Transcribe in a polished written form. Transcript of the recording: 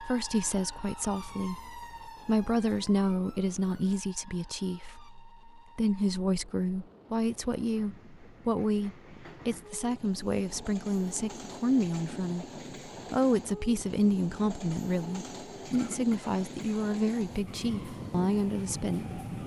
First he says quite softly, "My brothers know it is not easy to be a chief." Then his voice grew, "Why, it's it's the Sackums' way of sprinkling the sacred cornmeal in front of. Oh, it's a piece of Indian compliment, really, and it signifies that you are a very big chief, lying under the spinet.